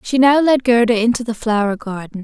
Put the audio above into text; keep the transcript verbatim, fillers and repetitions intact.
She now led Gerda into the flower garden,